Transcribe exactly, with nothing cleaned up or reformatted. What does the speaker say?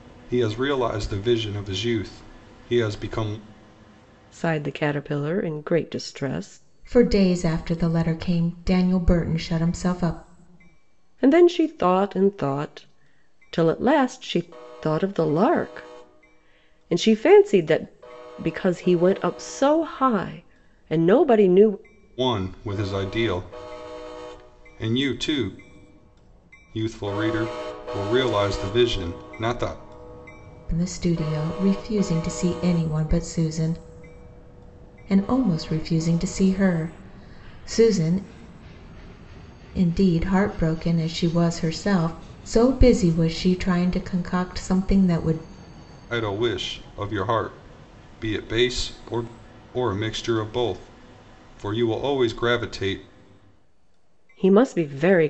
He has realized the vision of his youth. He has become... sighed the Caterpillar in great distress. For days after the letter came, Daniel Burton shut himself up. And then she thought and thought, till at last she thought of the Lark. And she fancied that because he went up so high, and nobody knew... one with his ideal. And you, too, youthful reader, will realize the vision, not the... in the studio, refusing to see anyone but Susan, and almost refusing to see her. Susan, indeed heartbroken as she was herself, so busy was she trying to concoct something that would... idle wish of your heart, be it base or, or a mixture of both, for you will always gravitate... He must be very